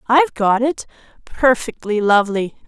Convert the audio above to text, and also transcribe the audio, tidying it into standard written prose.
I've got it. Perfectly lovely.